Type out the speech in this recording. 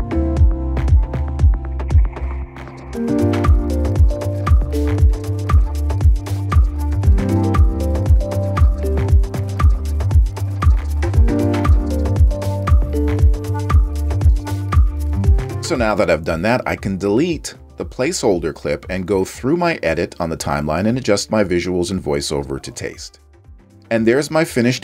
So now that I've done that, I can delete the placeholder clip and go through my edit on the timeline and adjust my visuals and voiceover to taste. And there's my finished